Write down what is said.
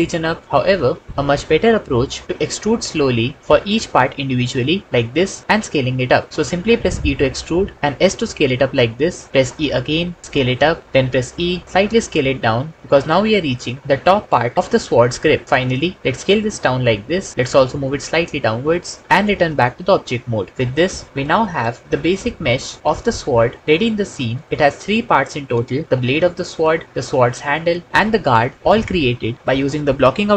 region up. However, a much better approach to extrude slowly for each part individually like this and scaling it up. So simply press E to extrude and S to scale it up like this. Press E again, scale it up, then press E, slightly scale it down because now we are reaching the top part of the sword's grip. Finally, let's scale this down like this. Let's also move it slightly downwards and return back to the object mode. With this, we now have the basic mesh of the sword ready in the scene. It has 3 parts in total: the blade of the sword's handle and the guard, all created by using the blocking out